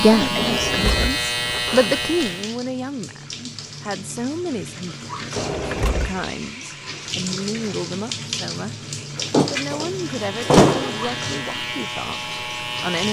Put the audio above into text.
Yes. But the king, when a young man, had so many kinds, and mingled them up so much, that no one could ever tell exactly what he thought on any